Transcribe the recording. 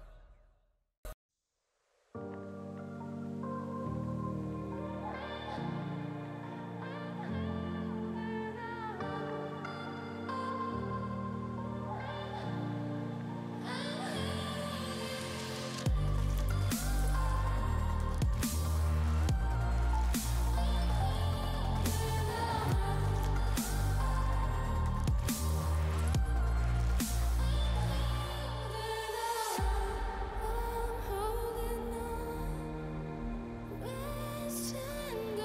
(no speech)